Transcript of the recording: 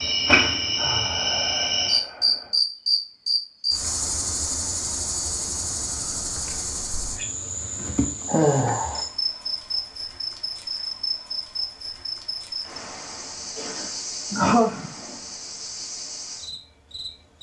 Oh.